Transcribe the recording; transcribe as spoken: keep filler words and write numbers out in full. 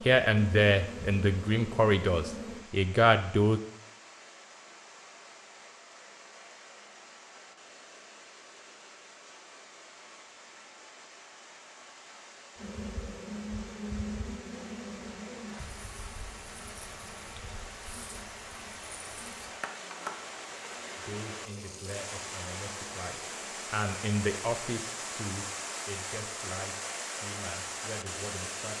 Here and there in the grim corridors, a guard dozed. In the glare of an electric light, and in the office too, a just light glimmer where the warden sat